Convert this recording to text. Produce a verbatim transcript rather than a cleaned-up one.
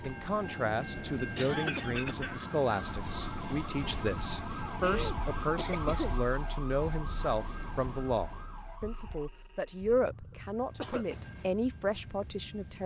In contrast to the doting dreams of the scholastics, we teach this. First, a person must learn to know himself from the law. Principle that Europe cannot permit any fresh partition of territory